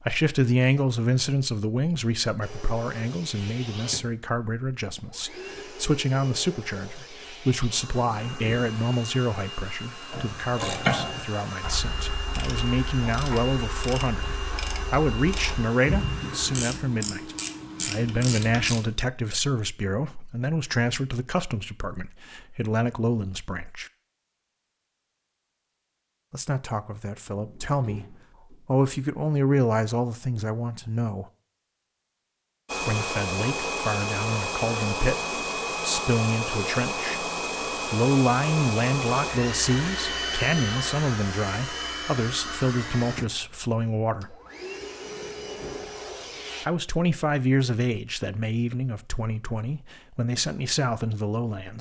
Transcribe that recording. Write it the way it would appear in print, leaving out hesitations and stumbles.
I shifted the angles of incidence of the wings, reset my propeller angles, and made the necessary carburetor adjustments, switching on the supercharger, which would supply air at normal zero height pressure to the carburetors throughout my descent. I was making now well over 400. I would reach Nareda soon after midnight. I had been in the National Detective Service Bureau, and then was transferred to the Customs Department, Atlantic Lowlands branch. Let's not talk of that, Philip. Tell me. Oh, if you could only realize all the things I want to know. Spring-fed lake, far down in a cauldron pit, spilling into a trench. Low-lying, landlocked little seas, canyons, some of them dry, others filled with tumultuous, flowing water. I was 25 years of age that May evening of 2020 when they sent me south into the lowlands.